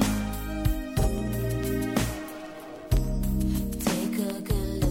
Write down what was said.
(no speech)